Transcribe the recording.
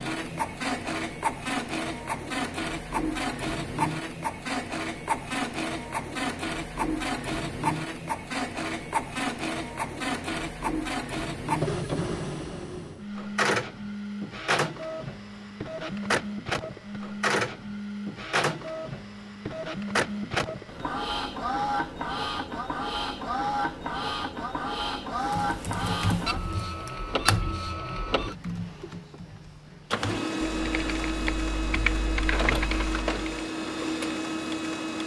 (no speech)